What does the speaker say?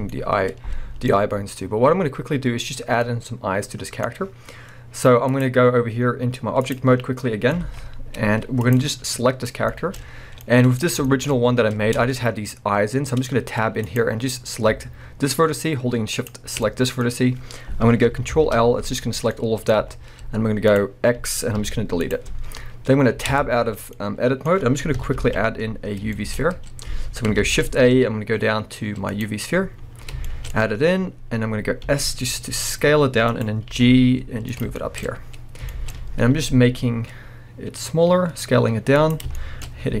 the eye bones to. But what I'm going to quickly do is just add in some eyes to this character. So I'm going to go over here into my object mode quickly again, and we're going to just select this character. And with this original one that I made, I just had these eyes in, so I'm just going to tab in here and just select this vertex, holding shift, select this vertex. I'm going to go Control L, it's just going to select all of that, and I'm going to go X, and I'm just going to delete it. Then I'm going to tab out of edit mode. I'm just going to quickly add in a UV sphere. So I'm going to go Shift A, I'm going to go down to my UV sphere, add it in, and I'm going to go S just to scale it down, and then G, and just move it up here. And I'm just making it smaller, scaling it down, hitting